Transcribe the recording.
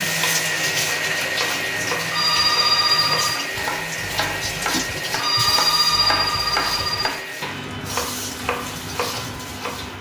(no speech)